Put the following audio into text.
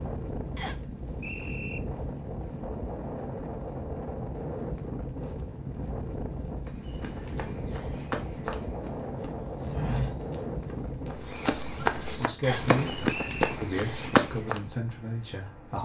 What scares me? The earth is covered in Central Asia.